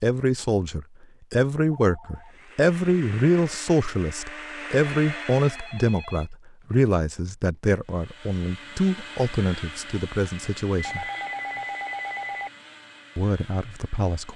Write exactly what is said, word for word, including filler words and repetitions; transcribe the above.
every soldier, every worker, every real socialist, every honest Democrat realizes that there are only two alternatives to the present situation. Word out of the palace.